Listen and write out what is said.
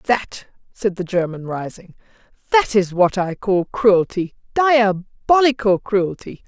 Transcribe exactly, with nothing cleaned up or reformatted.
"That," said the German, rising, "that is what I call cruelty, diabolical cruelty.